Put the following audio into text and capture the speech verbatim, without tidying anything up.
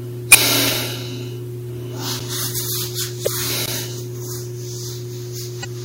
(no speech)